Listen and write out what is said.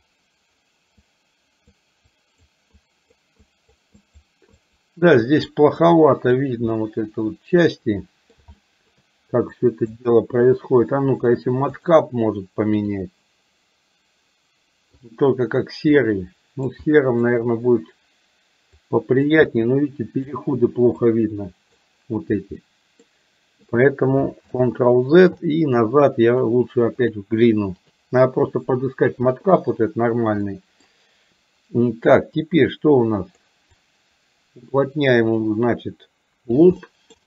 Да, здесь плоховато видно вот это вот части, как все это дело происходит. А ну-ка, если маткап может поменять. Только как серый. Ну, с серым, наверное, будет поприятнее. Но видите, переходы плохо видно. Вот эти. Поэтому Ctrl-Z и назад я лучше опять в глину. Надо просто подыскать маткап вот этот нормальный. Так, теперь что у нас? Уплотняем, значит, лоб.